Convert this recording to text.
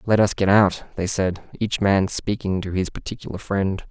"Let us get out," they said, each man speaking to his particular friend.